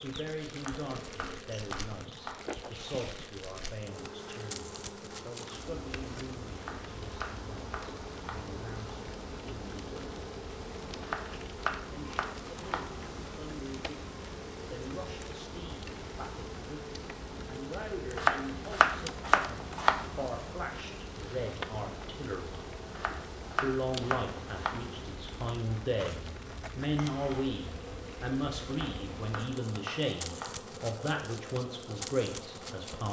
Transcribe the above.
He buried him gauntly at dead of night, the sod through our veins churned, while the struggling moonbeams raced the light on the mountain heaving below. Then shook the wind with thundering vigour, then rushed the steed with battle vigour, and louder than pulse of cannon far flashed the red artillery. Ere long life hath reached its final day, men are we, and must grieve when even the shade of that which once was great has passed away.